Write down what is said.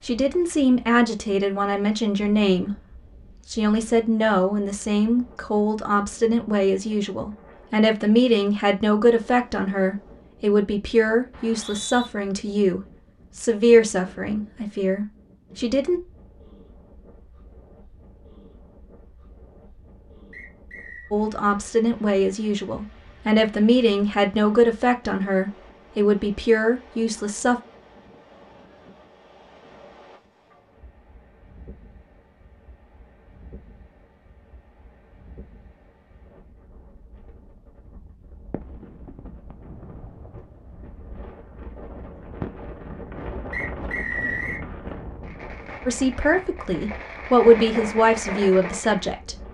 She didn't seem agitated when I mentioned your name. She only said no in the same cold, obstinate way as usual. And if the meeting had no good effect on her, it would be pure, useless suffering to you. Severe suffering, I fear. She didn't... Cold, obstinate way as usual. And if the meeting had no good effect on her, it would be pure, useless suffering. Foresee perfectly what would be his wife's view of the subject.